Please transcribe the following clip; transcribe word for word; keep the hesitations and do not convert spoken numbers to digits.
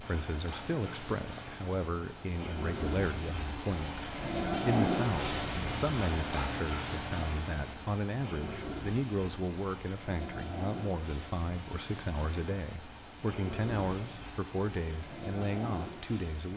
differences are still expressed, however, in irregularity of performance. In the South, some manufacturers have found that, on an average, the Negroes will work in a factory not more than five or six hours a day, working ten hours for four days and laying off two days a week.